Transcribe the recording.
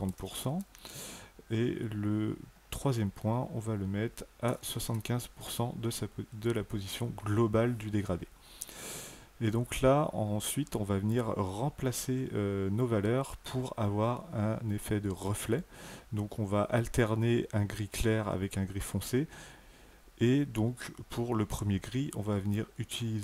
50%. Et le troisième point, on va le mettre à 75% de la position globale du dégradé. Et donc là, ensuite, on va venir remplacer nos valeurs pour avoir un effet de reflet. Donc on va alterner un gris clair avec un gris foncé. Et donc pour le premier gris, on va venir utiliser